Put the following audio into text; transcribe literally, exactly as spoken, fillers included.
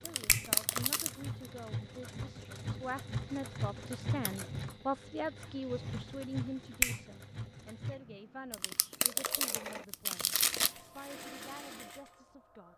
Another week ago his mistress, who asked Kuznetsov to stand, while Sviatsky was persuading him to do so, and Sergei Ivanovich was approving of the plan. Prior to the battle of the justice of God,